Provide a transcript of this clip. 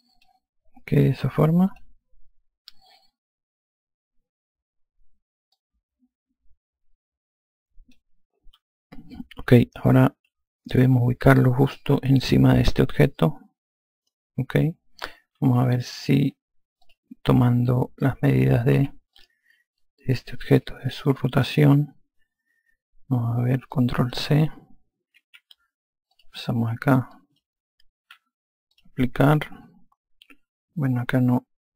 quede de esa forma. Ok, ahora debemos ubicarlo justo encima de este objeto. Ok, vamos a ver si tomando las medidas de este objeto, de su rotación, vamos a ver, control C, pasamos acá, aplicar. Bueno, acá no